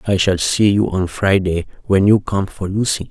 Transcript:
I shall see you on Friday when you come for Lucy.